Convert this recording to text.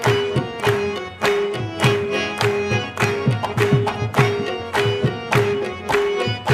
(no speech)